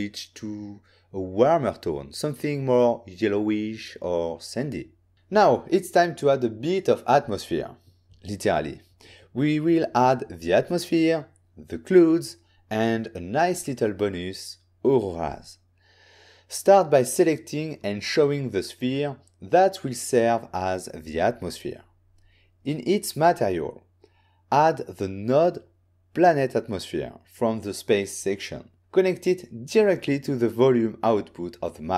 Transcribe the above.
to a warmer tone, something more yellowish or sandy. Now it's time to add a bit of atmosphere, literally. We will add the atmosphere, the clouds, and a nice little bonus, auroras. Start by selecting and showing the sphere that will serve as the atmosphere. In its material, add the node Planet Atmosphere from the Space section. Connect it directly to the volume output of the map.